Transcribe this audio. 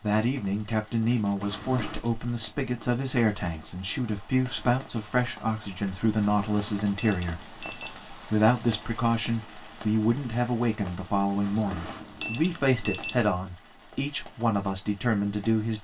That evening, Captain Nemo was forced to open the spigots of his air tanks and shoot a few spouts of fresh oxygen through the Nautilus's interior. Without this precaution, we wouldn't have awakened the following morning. We faced it head-on, each one of us determined to do his